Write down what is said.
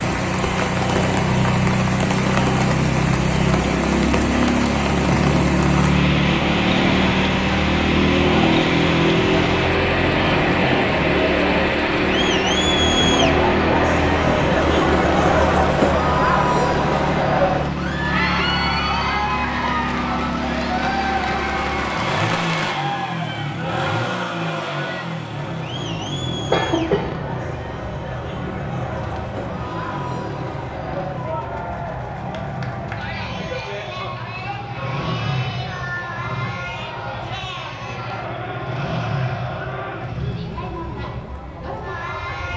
(no speech)